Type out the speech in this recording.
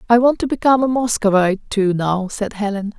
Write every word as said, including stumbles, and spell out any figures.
I want to become a Muscovite too now, said Helen.